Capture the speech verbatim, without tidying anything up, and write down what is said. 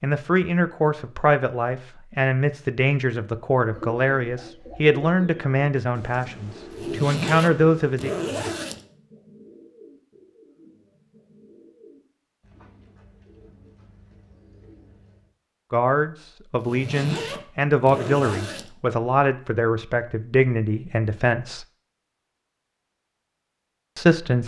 In the free intercourse of private life, and amidst the dangers of the court of Galerius, he had learned to command his own passions, to encounter those of his equals. Guards, of legions, and of auxiliaries was allotted for their respective dignity and defense. Assistants